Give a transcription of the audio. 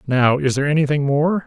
Now, is there anything more?